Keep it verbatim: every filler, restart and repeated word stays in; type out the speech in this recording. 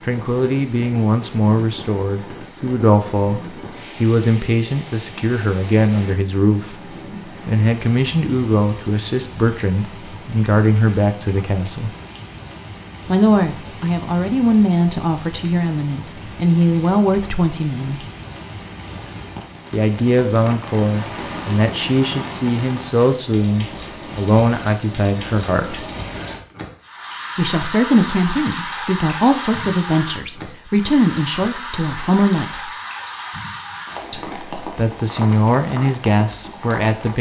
Tranquillity being once more restored to Udolpho, he was impatient to secure her again under his roof, and had commissioned Ugo to assist Bertrand in guarding her back to the castle. "My lord, I have already one man to offer to your eminence, and he is well worth twenty men." The idea of Valancourt, and that she should see him so soon, alone occupied her heart. "We shall serve in a campaign, seek out all sorts of adventures, return, in short, to our former life." That the Signor and his guests were at the